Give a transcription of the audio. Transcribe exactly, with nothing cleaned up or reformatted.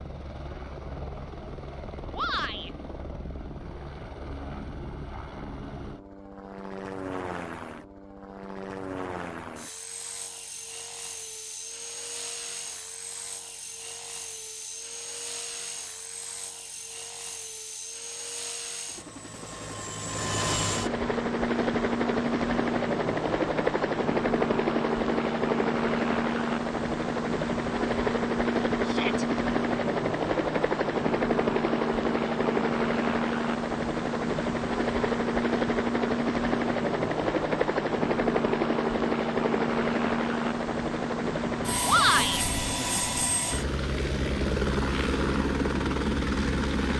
Why?